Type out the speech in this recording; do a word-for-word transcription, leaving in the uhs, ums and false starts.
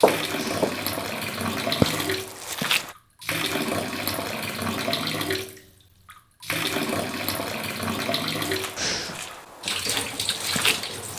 (no speech)